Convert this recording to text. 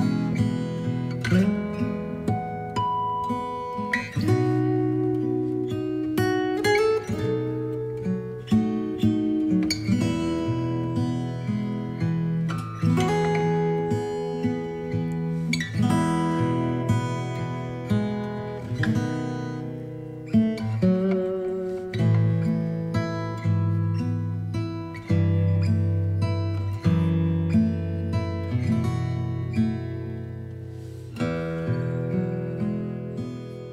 (no speech)